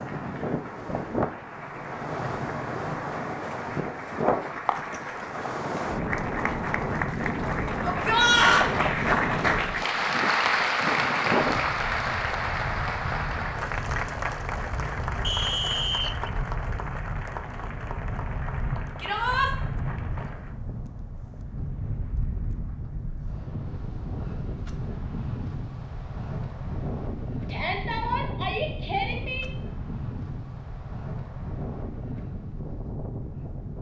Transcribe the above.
Are you kidding me?